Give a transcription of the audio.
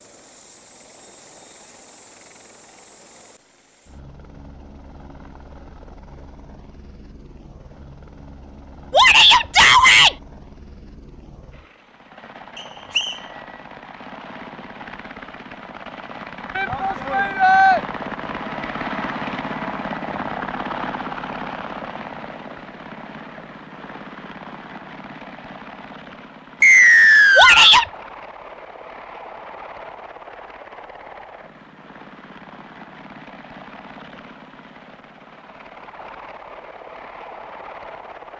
What are you doing?